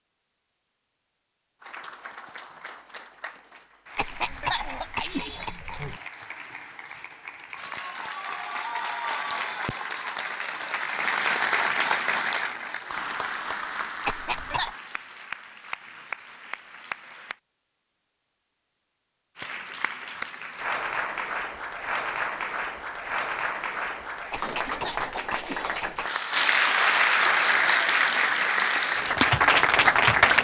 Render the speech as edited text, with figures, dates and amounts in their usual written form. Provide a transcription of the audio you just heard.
(no speech)